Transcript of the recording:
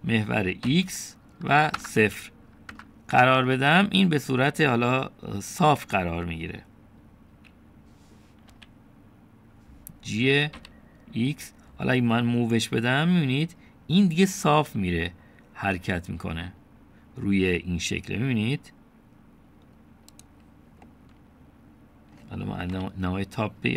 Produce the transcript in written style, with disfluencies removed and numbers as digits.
محور x و 0 قرار بدم، این به صورت حالا صاف قرار میگیره. g x حالا اگه من مووش بدم میبینید این دیگه صاف میره، حرکت میکنه روی این شکل. میبینید حالا ما نمای تاپ